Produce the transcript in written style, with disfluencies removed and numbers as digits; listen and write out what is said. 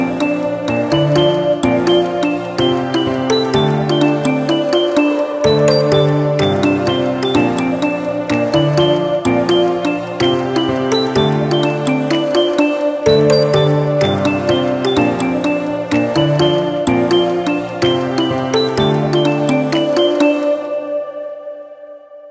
(no speech)